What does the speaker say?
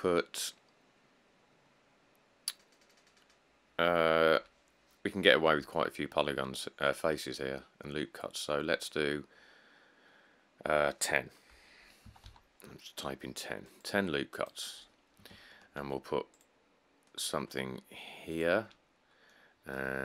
put... we can get away with quite a few polygons faces here and loop cuts, so let's do 10. I'm just typing 10 loop cuts, and we'll put something here, and